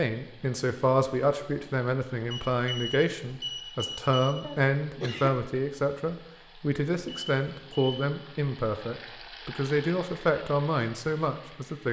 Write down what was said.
insofar as we attribute to them anything implying negation, as term, end, infirmity, etc., we to this extent call them imperfect, because they do not affect our mind so much as the things